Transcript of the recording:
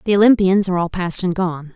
The Olympians are all past and gone.